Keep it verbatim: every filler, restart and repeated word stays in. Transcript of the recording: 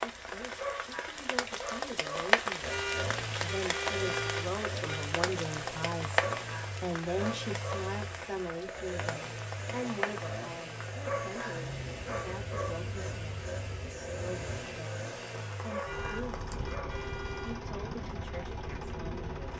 That's great. She can go to Canada, right? And then pull his throat from her wondering eyes. And then she smiled somnolency again, and one of her eyes, very tenderly, began to stroke his head. He slowly sat up. And soon he told the two treasure cats how long it was.